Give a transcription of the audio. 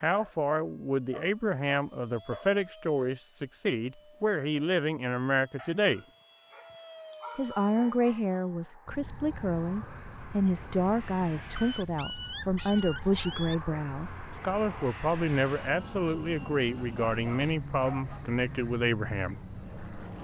How far would the Abraham of the prophetic stories succeed were he living in America today? His iron-gray hair was crisply curling, and his dark eyes twinkled out from under bushy gray brows. Scholars will probably never absolutely agree regarding many problems connected with Abraham.